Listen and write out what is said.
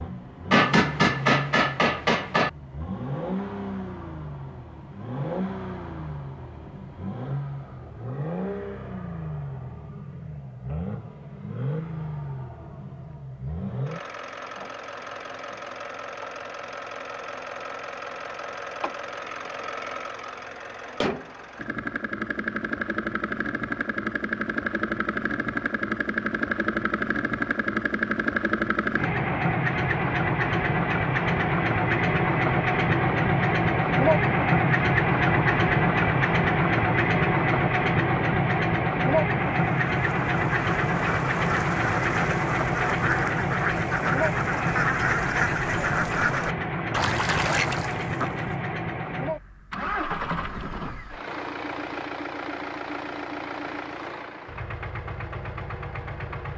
(no speech)